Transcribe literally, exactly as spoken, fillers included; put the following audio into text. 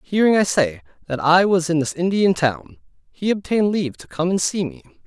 Hearing I say that I was in this Indian town, he obtained leave to come and see me.